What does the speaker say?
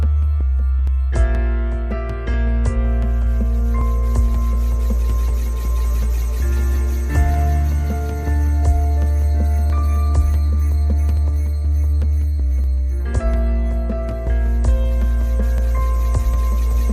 (no speech)